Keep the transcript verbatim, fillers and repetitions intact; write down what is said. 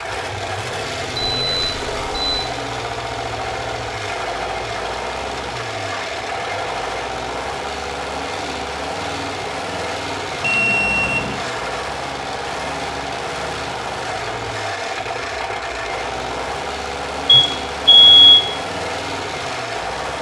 (no speech)